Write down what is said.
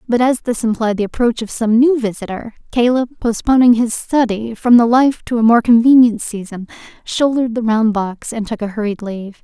but as this implied the approach of some new visitor, Caleb, postponing his study from the life to a more convenient season, shouldered the round box and took a hurried leave.